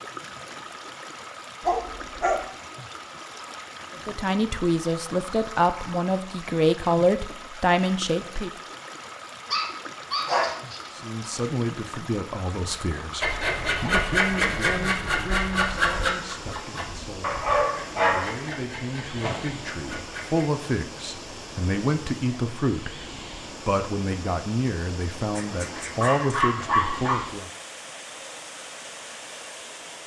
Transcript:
The tiny tweezers lifted up one of the gray-colored, diamond-shaped peaks. Seemed suddenly to forget all those fears. Away they came to a fig tree full of figs, and they went to eat the fruit. But when they got near, they found that all the figs were full of rust.